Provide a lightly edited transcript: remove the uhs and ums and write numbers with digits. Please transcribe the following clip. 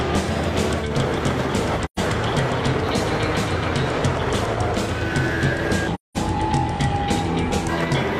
(no speech)